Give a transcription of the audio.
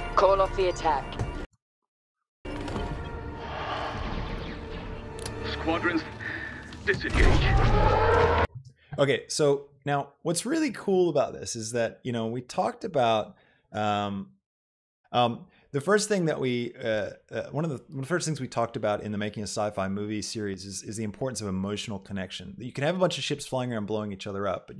Call off the attack. Squadrons, disengage. Okay, so now what's really cool about this is that, you know, we talked about the first thing that we one of the first things we talked about in the Making a Sci-Fi Movie series is the importance of emotional connection. You can have a bunch of ships flying around blowing each other up, but